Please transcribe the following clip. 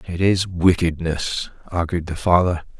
"It is wickedness," argued the father.